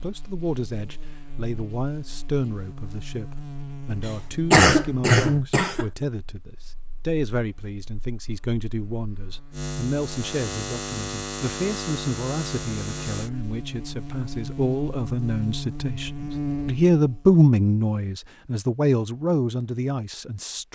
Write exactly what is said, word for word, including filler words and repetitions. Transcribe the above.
Close to the water's edge lay the wire stern rope of the ship, and our two Eskimo dogs were tethered to this. Day is very pleased and thinks he's going to do wonders, and Nelson shares his optimism. The fierceness and voracity of the killer, in which it surpasses all other known cetaceans. You hear the booming noise as the whales rose under the ice and struck